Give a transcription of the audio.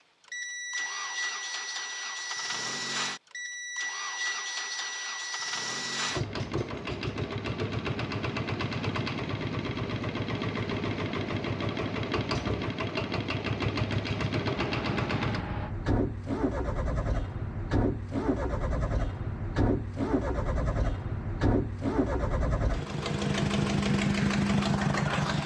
(no speech)